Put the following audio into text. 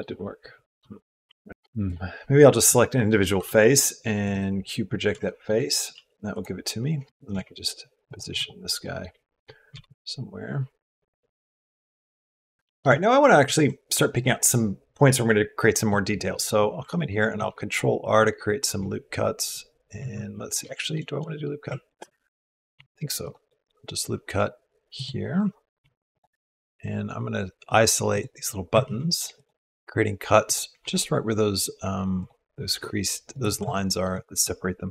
That didn't work. Maybe I'll just select an individual face and Q project that face. That will give it to me. And I can just position this guy somewhere. All right, now I want to actually start picking out some points where I'm going to create some more details. So I'll come in here and I'll Control R to create some loop cuts. And let's see, actually, do I want to do loop cut? I think so. I'll just loop cut here. And I'm going to isolate these little buttons, creating cuts just right where those creased, those lines are that separate them.